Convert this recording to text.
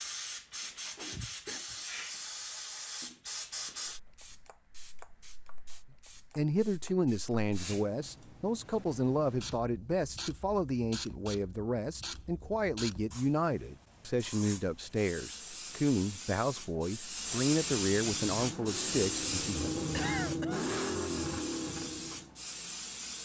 And hitherto in this land of the West, most couples in love have thought it best to follow the ancient way of the rest and quietly get united. Session moved upstairs. Cooney, the houseboy, green at the rear with an armful of sticks.